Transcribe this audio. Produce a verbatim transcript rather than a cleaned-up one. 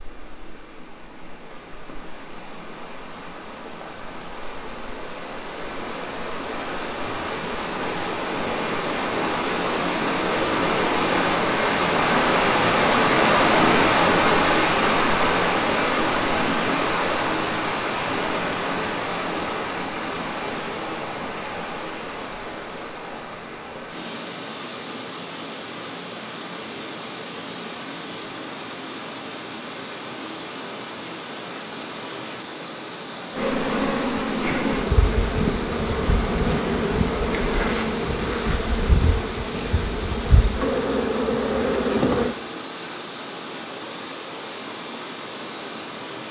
(no speech)